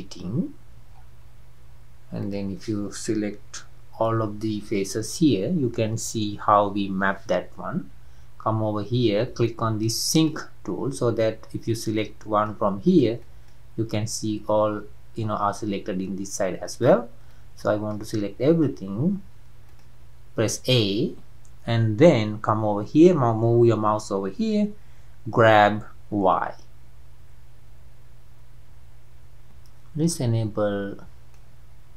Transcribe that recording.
and then if you select all of the faces here, you can see how we map that one. Come over here, click on this sync tool, so that if you select one from here, you can see all are selected in this side as well. So I want to select everything, press A, and then come over here, move your mouse over here, grab Y. Let's enable